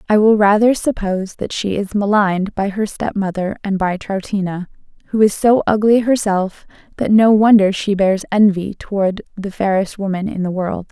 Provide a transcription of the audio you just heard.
I will rather suppose that she is maligned by her stepmother and by Troutina, who is so ugly herself that no wonder she bears envy toward the fairest woman in the world.